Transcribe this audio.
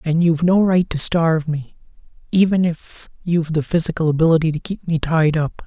and you've no right to starve me, even if you've the physical ability to keep me tied up.